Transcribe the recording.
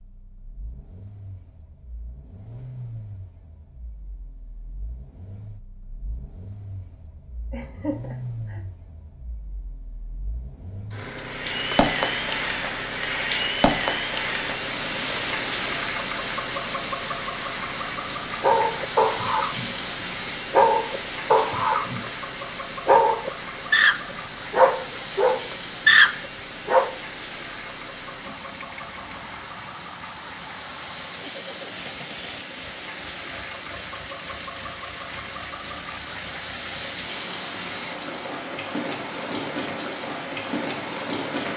(no speech)